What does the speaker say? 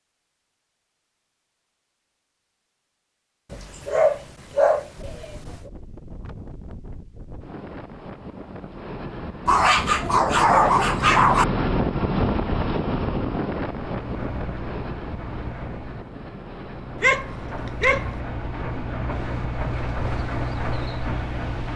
(no speech)